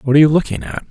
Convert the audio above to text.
What are you looking at?